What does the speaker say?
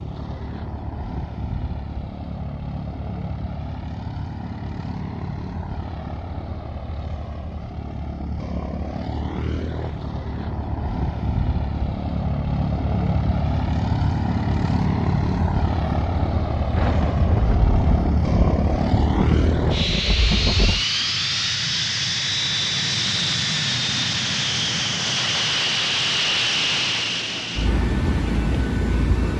(no speech)